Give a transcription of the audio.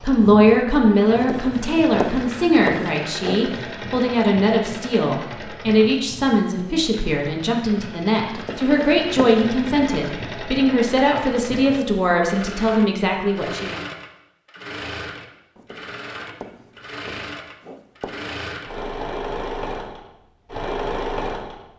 "Come lawyer, come miller, come tailor, come singer," cried she, holding out a net of steel; and at each summons a fish appeared and jumped into the net. To her great joy he consented, bidding her set out for the city of the dwarfs, and to tell them exactly what she wanted.